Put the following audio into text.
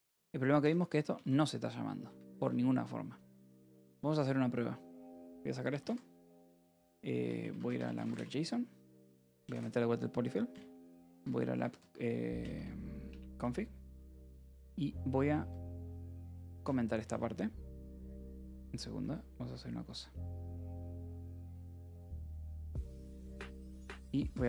El problema que vimos es que esto no se está llamando por ninguna forma. Vamos a hacer una prueba. Voy a sacar esto. Voy a ir al AngularJSON. Voy a meter de vuelta el polyfill. Voy a ir al app config. Y voy a comentar esta parte. Un segundo. Vamos a hacer una cosa. Y voy